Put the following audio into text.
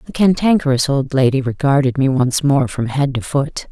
The cantankerous old lady regarded me once more from head to foot.